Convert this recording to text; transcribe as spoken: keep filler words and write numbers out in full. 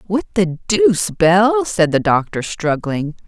"What the deuce, Belle?" said the doctor, struggling.